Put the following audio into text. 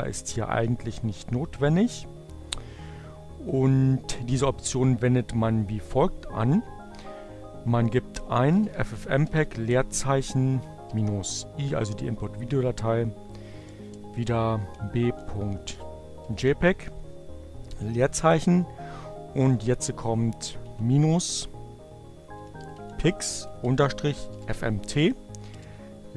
ist hier eigentlich nicht notwendig. Und diese Option wendet man wie folgt an. Man gibt ein FFmpeg Leerzeichen -i, also die Input-Videodatei, wieder b.jpg Leerzeichen und jetzt kommt -pix_fmt